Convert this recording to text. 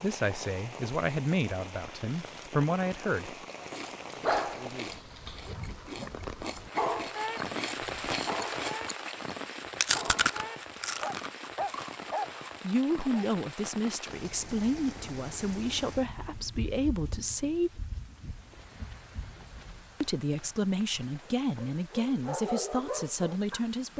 This, I say, is what I had made out about him, from what I had heard. You who know of this mystery, explain it to us, and we shall perhaps be able to save. He repeated the exclamation again and again, as if his thoughts had suddenly turned his brain.